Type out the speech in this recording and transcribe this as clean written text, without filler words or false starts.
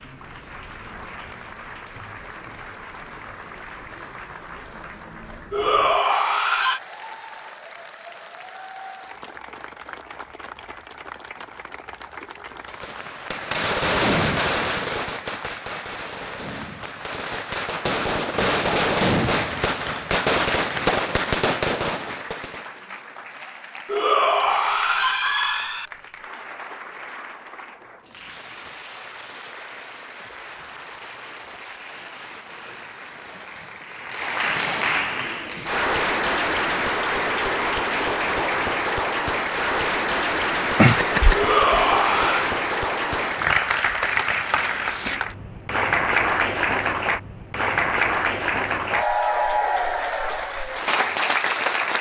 (no speech)